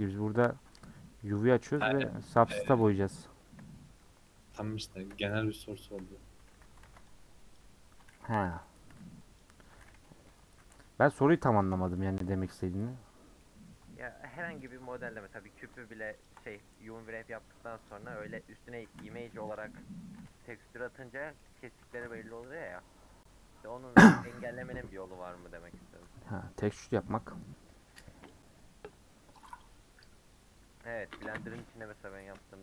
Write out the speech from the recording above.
Biz burada UV açıyoruz ve substit'a boyayacağız. Tam işte genel bir sorusu oldu. Ha. Ben soruyu tam anlamadım yani ne demek istediğini. Ya herhangi bir modelleme tabii küpü bile UV wrap yaptıktan sonra öyle üstüne image olarak tekstür atınca kesikleri belli oluyor ya. İşte onun engellemenin bir yolu var mı demek istiyorum. Ha, tekstür yapmak. Evet, Blender'ın içine mesela ben yaptım.